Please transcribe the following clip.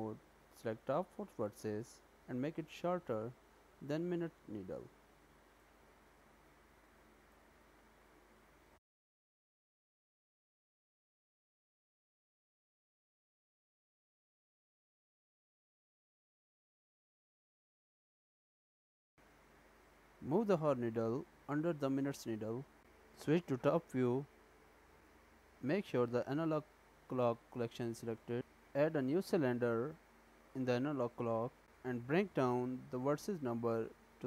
mode, select top 4 vertices and make it shorter than minute needle. Move the hour needle under the minutes needle. Switch to top view. Make sure the analog clock collection is selected. Add a new cylinder in the analog clock and bring down the vertices number